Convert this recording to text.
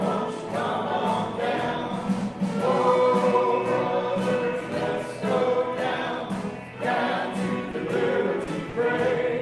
(no speech)